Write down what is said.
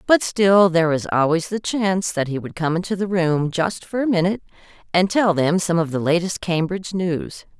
But still, there was always the chance that he would come into the room just for a minute and tell them some of the latest Cambridge news.